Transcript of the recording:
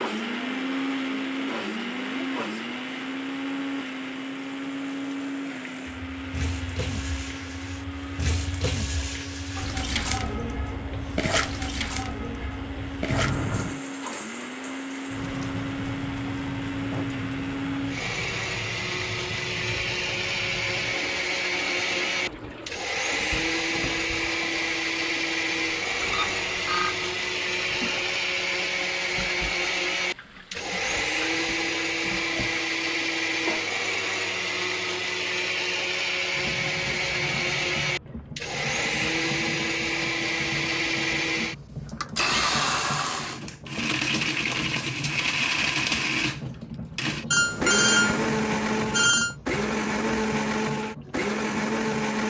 (no speech)